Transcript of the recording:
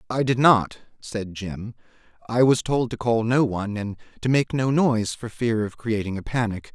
"I did not," said Jim. "I was told to call no one and to make no noise for fear of creating a panic.